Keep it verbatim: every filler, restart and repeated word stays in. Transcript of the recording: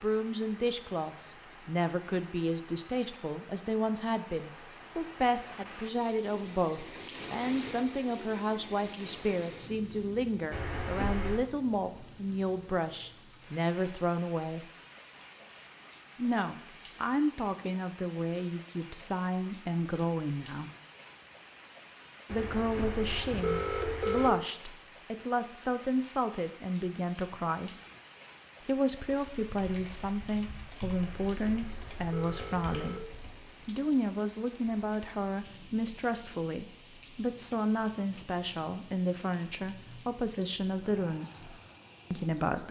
Brooms and dishcloths never could be as distasteful as they once had been, for Beth had presided over both, and something of her housewifely spirit seemed to linger around the little mop and the old brush, never thrown away. No, I'm talking of the way you keep sighing and growing now. The girl was ashamed, blushed, at last felt insulted and began to cry. He was preoccupied with something of importance and was frowning. Dunya was looking about her mistrustfully, but saw nothing special in the furniture or position of the rooms. Thinking about